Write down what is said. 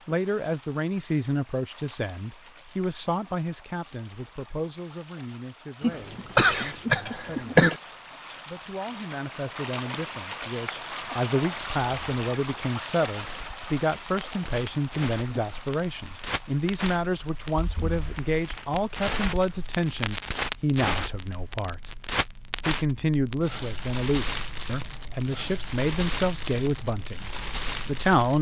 Later, as the rainy season approached its end, he was sought by his captains with proposals of remunerative raids and settlements. But to all he manifested an indifference which, as the weeks passed and the weather became settled, begot first impatience and then exasperation. In these matters which once would have engaged all Captain Blood's attention, he now took no part. He continued listless and aloof, and the ships made themselves gay with bunting. The town